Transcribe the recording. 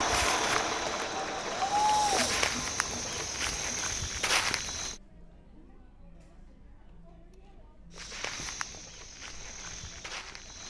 (no speech)